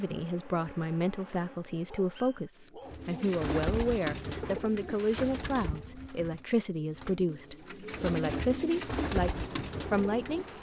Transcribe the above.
has brought my mental faculties to a focus, and who are well aware that from the collision of clouds, electricity is produced. From electricity, from lightning,